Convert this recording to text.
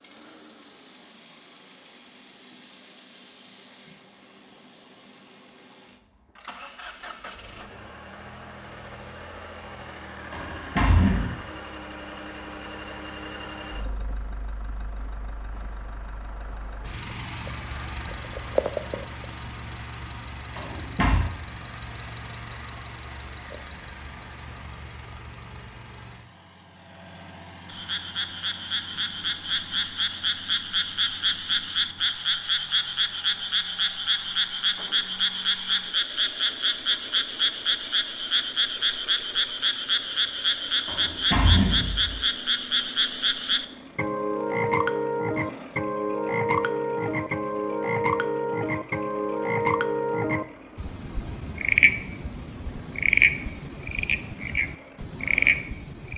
(no speech)